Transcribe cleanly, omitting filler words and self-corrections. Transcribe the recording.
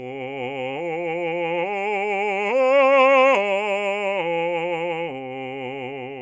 (no speech)